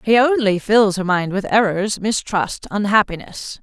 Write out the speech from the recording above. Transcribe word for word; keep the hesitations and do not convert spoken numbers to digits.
He only fills her mind with errors, mistrust, unhappiness.